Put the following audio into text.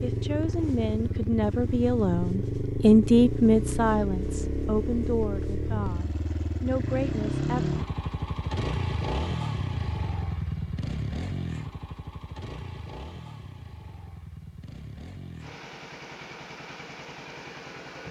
If chosen men could never be alone, in deep mid-silence, open-doored with God, no greatness ever.